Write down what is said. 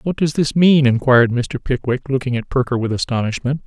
"What does this mean?" inquired Mr. Pickwick, looking at Perker with astonishment.